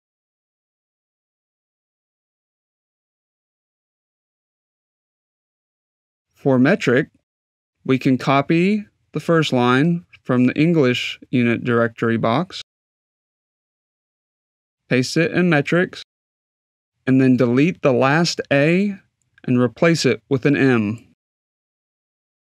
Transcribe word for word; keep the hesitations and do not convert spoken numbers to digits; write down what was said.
For metric, we can copy the first line from the English unit directory box, paste it in metrics, and then delete the last A and replace it with an M.